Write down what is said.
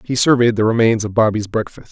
He surveyed the remains of Bobby's breakfast.